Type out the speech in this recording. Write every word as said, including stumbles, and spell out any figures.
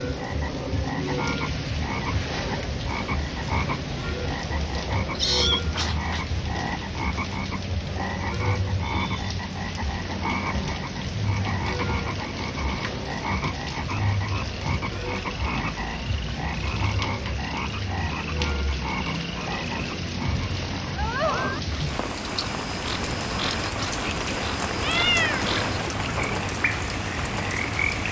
(no speech)